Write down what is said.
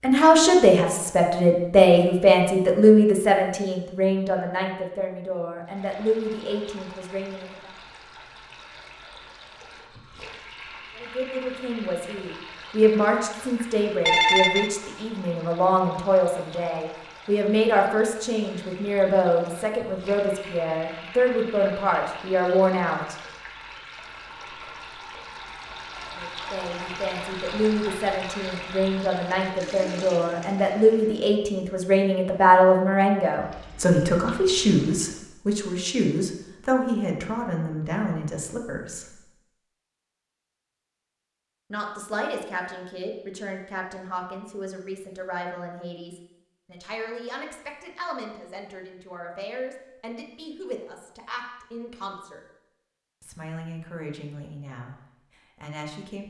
And how should they have suspected it, they who fancied that Louis XVII reigned on the 9th of Thermidor, and that Louis XVIII was reigning in a good little king was he. We have marched since daybreak, we have reached the evening of a long and toilsome day. We have made our first change with Mirabeau, the second with Robespierre, the third with Bonaparte. We are worn out. They who fancied that Louis XVII reigned on the 9th of Thermidor, and that Louis XVIII was reigning at the Battle of Marengo. So he took off his shoes, which were shoes, though he had trodden them down into slippers. Not the slightest, Captain Kidd, returned Captain Hawkins, who was a recent arrival in Hades. An entirely unexpected element has entered into our affairs, and it behooveth us to act in concert. Smiling encouragingly now, and as she came